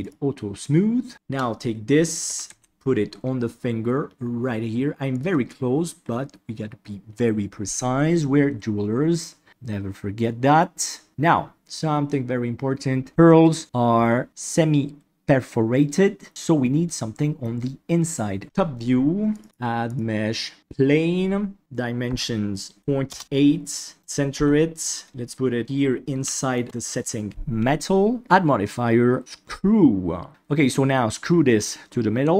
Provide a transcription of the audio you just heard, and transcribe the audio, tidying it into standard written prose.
auto smooth. Now I'll take this, put it on the finger right here. I'm very close, but we got to be very precise. We're jewelers, never forget that. Now, something very important, pearls are semi-perforated, so we need something on the inside. Top view, add mesh plane, dimensions 0.8, center it. Let's put it here inside the setting metal. Add modifier screw. Okay, so now screw this to the middle.